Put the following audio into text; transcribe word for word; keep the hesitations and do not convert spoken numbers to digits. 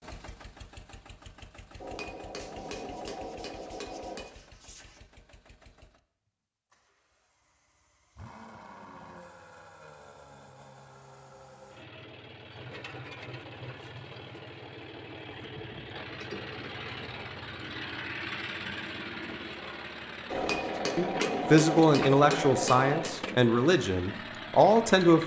Physical and intellectual science and religion all tend to